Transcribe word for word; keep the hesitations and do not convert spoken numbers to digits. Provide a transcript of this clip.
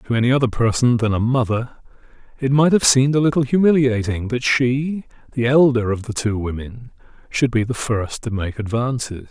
To any other person than a mother, it might have seemed a little humiliating that she, the elder of the two women, should be the first to make advances.